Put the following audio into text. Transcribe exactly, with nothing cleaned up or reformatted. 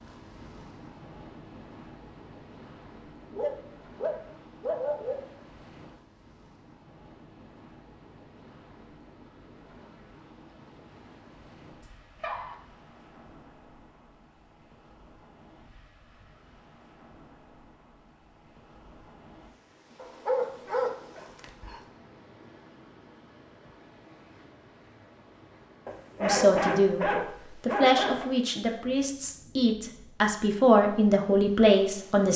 So to do, the flesh of which the priests eat, as before, in the holy place, on the